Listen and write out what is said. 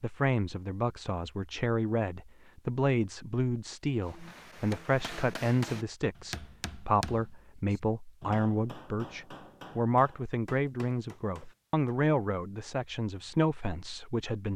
The frames of their bucksaws were cherry red, the blades blued steel, and the fresh-cut ends of the sticks, poplar, maple, ironwood, birch, were marked with engraved rings of growth. Along the railroad, the sections of snow fence, which had been